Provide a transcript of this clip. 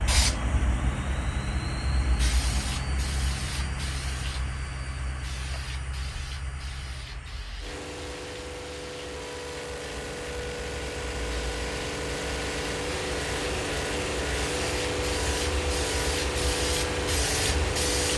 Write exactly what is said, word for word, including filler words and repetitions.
(no speech)